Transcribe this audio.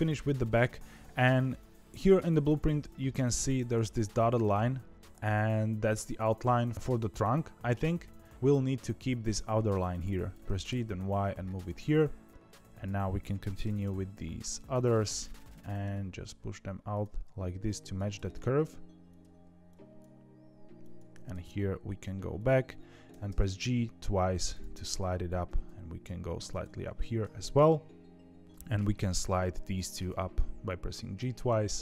finish with the back. And here in the blueprint you can see there's this dotted line, and that's the outline for the trunk. I think we'll need to keep this outer line here. Press G, then Y, and move it here. And now we can continue with these others and just push them out like this to match that curve. And here we can go back and press G twice to slide it up, and we can go slightly up here as well. And we can slide these two up by pressing G twice.